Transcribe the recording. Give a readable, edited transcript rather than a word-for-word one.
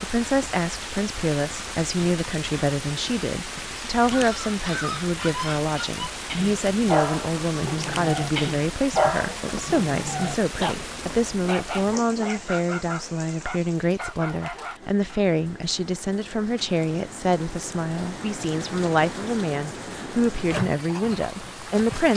The princess asked Prince Peerless, as he knew the country better than she did, to tell her of some peasant who would give her a lodging, and he said he knew of an old woman whose cottage would be the very place for her. It was so nice and so pretty. At this moment Florimond and the fairy Douceline appeared in great splendor, and the fairy, as she descended from her chariot, said with a smile, "These scenes from the life of a man who appeared in every window." And the prince